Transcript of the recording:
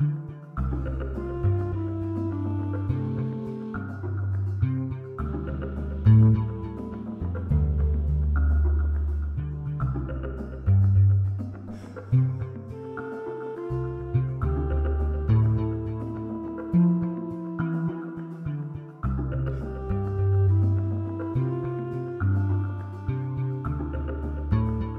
(no speech)